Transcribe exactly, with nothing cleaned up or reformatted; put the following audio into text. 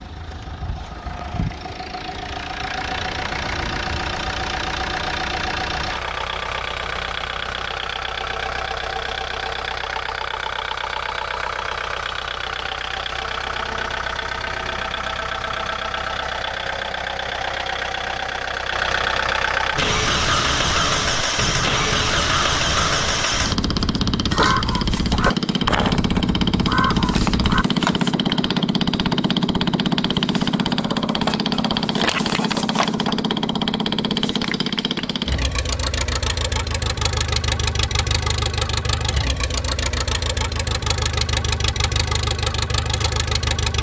(no speech)